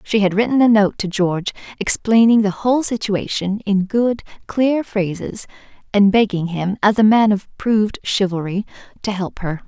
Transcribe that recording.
She had written a note to George explaining the whole situation in good, clear phrases and begging him, as a man of proved chivalry, to help her.